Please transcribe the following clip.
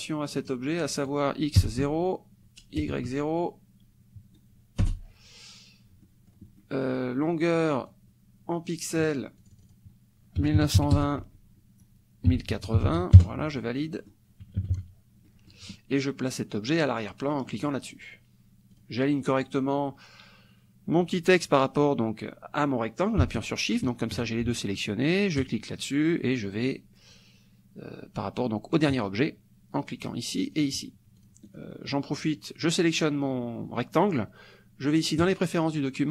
à cet objet, à savoir x0, y0, longueur en pixels 1920, 1080, voilà, je valide, et je place cet objet à l'arrière-plan en cliquant là-dessus. J'aligne correctement mon petit texte par rapport donc à mon rectangle en appuyant sur Shift, donc comme ça j'ai les deux sélectionnés, je clique là-dessus et je vais par rapport donc au dernier objet en cliquant ici et ici. J'en profite, je sélectionne mon rectangle, je vais ici dans les préférences du document,